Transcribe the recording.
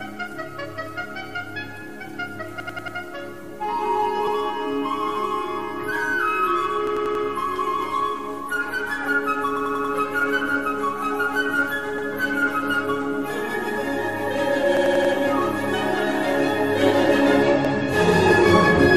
(no speech)